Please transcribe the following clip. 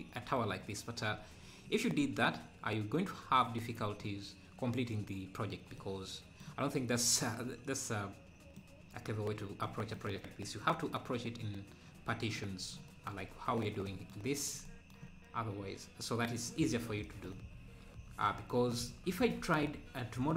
a tower like this. But if you did that, are you going to have difficulties completing the project? Because I don't think that's a clever way to approach a project like this. You have to approach it in partitions, like how we're doing this, otherwise, so that is easier for you to do. Because if I tried to model